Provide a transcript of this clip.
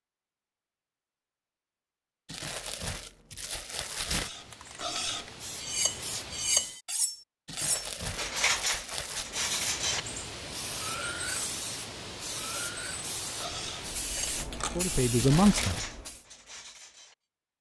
What a big monster.